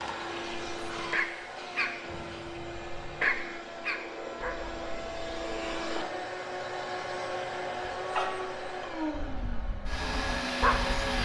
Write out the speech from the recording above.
(no speech)